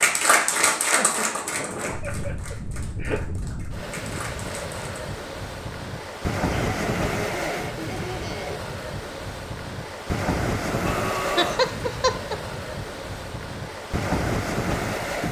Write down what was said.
(no speech)